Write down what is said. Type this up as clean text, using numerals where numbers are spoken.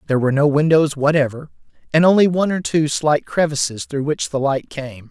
There were no windows whatever, and only 1 or 2 slight crevices through which the light came.